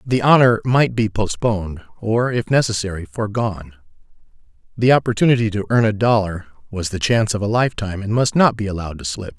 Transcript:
The honor might be postponed or, if necessary, foregone. The opportunity to earn $1 was the chance of a lifetime and must not be allowed to slip.